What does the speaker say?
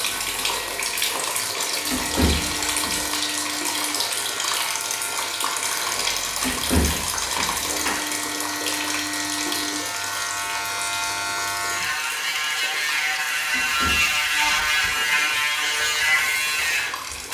(no speech)